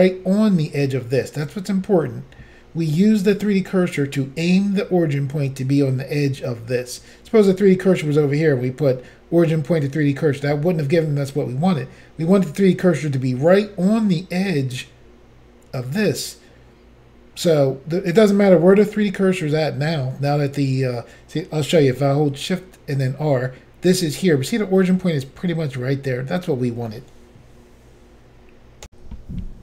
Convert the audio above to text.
right on the edge of this. That's what's important. We use the 3D cursor to aim the origin point to be on the edge of this. Suppose the 3D cursor was over here. We put origin point to 3D cursor. That wouldn't have given us what we wanted. We wanted the 3D cursor to be right on the edge of this. So it doesn't matter where the 3D cursor is at now. Now that the, see, I'll show you. If I hold Shift and then R, this is here. But see, the origin point is pretty much right there. That's what we wanted.